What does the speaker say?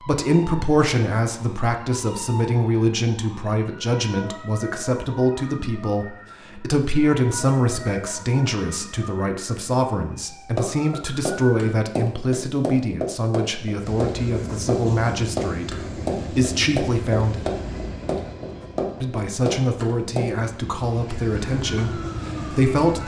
But in proportion as the practice of submitting religion to private judgment was acceptable to the people, it appeared in some respects dangerous to the rights of sovereigns, and seemed to destroy that implicit obedience on which the authority of the civil magistrate is chiefly founded. By such an authority as to call up their attention, they felt